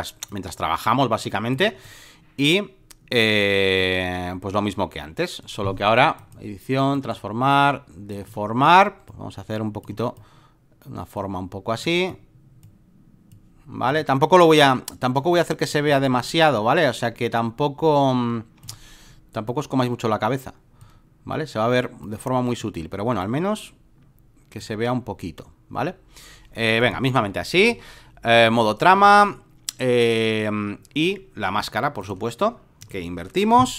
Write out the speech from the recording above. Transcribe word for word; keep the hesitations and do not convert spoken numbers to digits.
mientras trabajamos, básicamente. Y eh, pues lo mismo que antes, solo que ahora edición, transformar, deformar. Pues vamos a hacer un poquito, una forma un poco así. ¿Vale? Tampoco lo voy a, tampoco voy a hacer que se vea demasiado, ¿vale? O sea que tampoco, tampoco os comáis mucho la cabeza, ¿vale? Se va a ver de forma muy sutil, pero bueno, al menos que se vea un poquito, ¿vale? Eh, venga, mismamente así, eh, modo trama, eh, y la máscara, por supuesto, que invertimos.